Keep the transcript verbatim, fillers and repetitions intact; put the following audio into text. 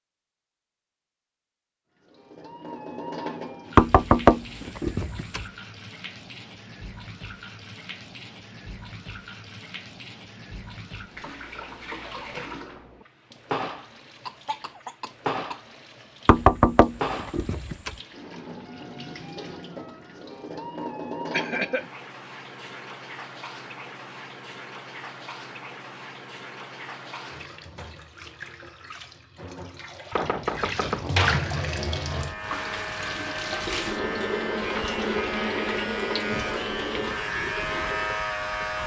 (no speech)